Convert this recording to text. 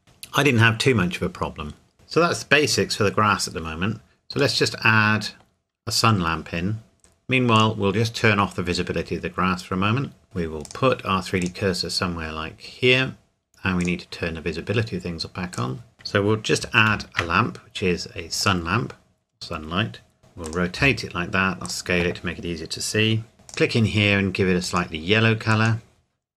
I didn't have too much of a problem. So that's the basics for the grass at the moment. So let's just add a sun lamp in. Meanwhile, we'll just turn off the visibility of the grass for a moment. We will put our 3D cursor somewhere like here, and we need to turn the visibility of things back on. So we'll just add a lamp, which is a sun lamp, sunlight. We'll rotate it like that. I'll scale it to make it easier to see. Click in here and give it a slightly yellow color.